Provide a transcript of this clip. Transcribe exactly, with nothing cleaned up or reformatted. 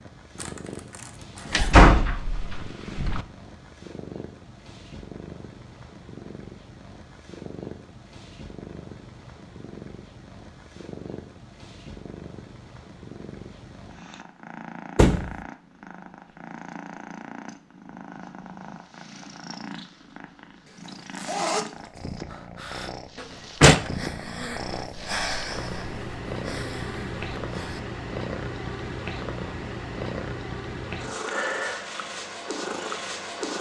(no speech)